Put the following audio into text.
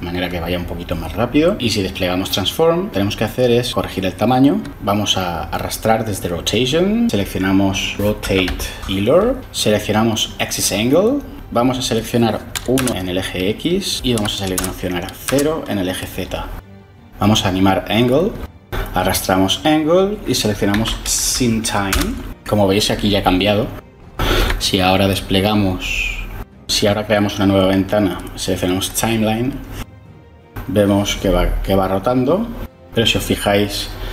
de manera que vaya un poquito más rápido. Y si desplegamos Transform, lo que tenemos que hacer es corregir el tamaño. Vamos a arrastrar desde Rotation, seleccionamos Rotate Pillar, seleccionamos Axis Angle, vamos a seleccionar 1 en el eje X y vamos a seleccionar 0 en el eje Z. Vamos a animar Angle, arrastramos Angle y seleccionamos Scene Time. Como veis, aquí ya ha cambiado. Si ahora creamos una nueva ventana, seleccionamos Timeline, vemos que va rotando, pero si os fijáis